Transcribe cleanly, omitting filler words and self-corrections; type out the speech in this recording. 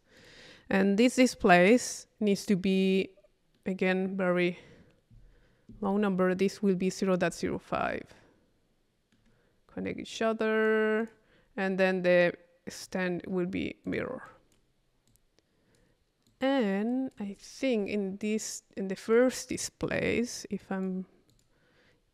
And these displays needs to be, again, very long number. This will be 0.05. Connect each other, and then the stand will be mirror. And I think in the first displays, if I'm